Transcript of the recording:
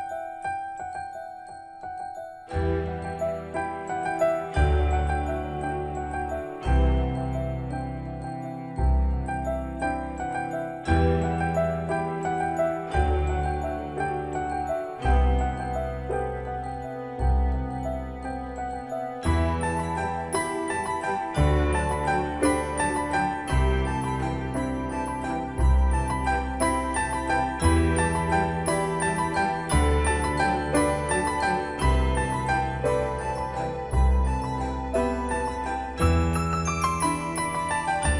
(no speech)